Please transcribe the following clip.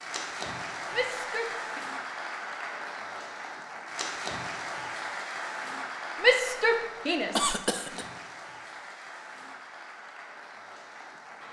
Mr. Penis.